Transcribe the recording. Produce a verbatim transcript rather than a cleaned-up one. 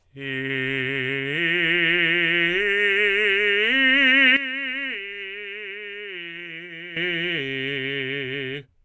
(no speech)